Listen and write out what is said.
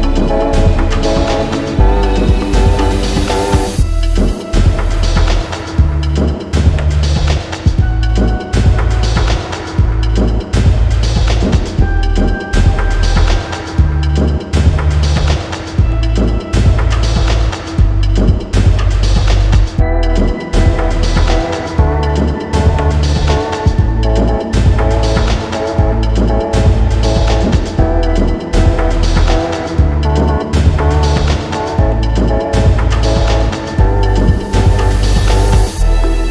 (no speech)